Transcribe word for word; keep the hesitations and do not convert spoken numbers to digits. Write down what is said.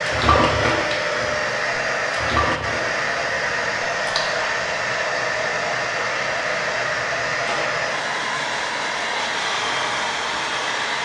(no speech)